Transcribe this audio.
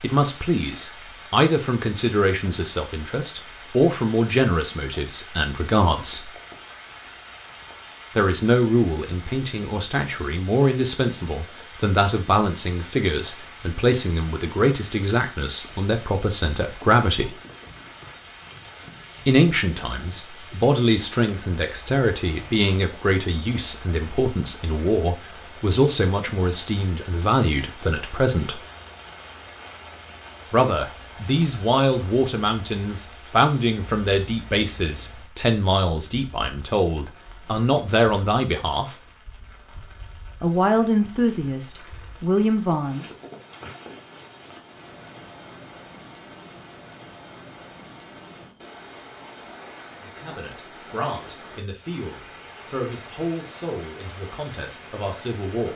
It must please, either from considerations of self-interest or from more generous motives and regards. There is no rule in painting or statuary more indispensable than that of balancing figures and placing them with the greatest exactness on their proper center of gravity. In ancient times, bodily strength and dexterity being of greater use and importance in war, was also much more esteemed and valued than at present. Brother, these wild water mountains, bounding from their deep bases, 10 miles deep I am told, are not there on thy behalf. A wild enthusiast, William Vaughan. The Cabinet grant in the field throw his whole soul into the contest of our civil war.